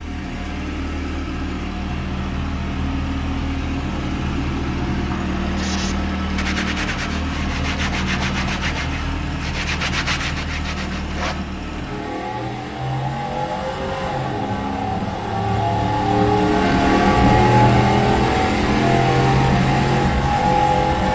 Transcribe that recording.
(no speech)